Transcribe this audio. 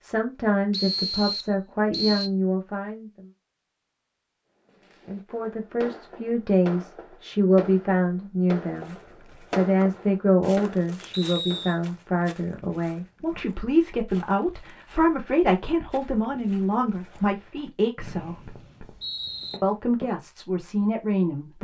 Sometimes if the pups are quite young you will find them, and for the first few days she will be found near them, but as they grow older she will be found farther away. Won't you please get them out, for I'm afraid I can't hold them on any longer. My feet ache so. Welcome guests were seen at Raynham.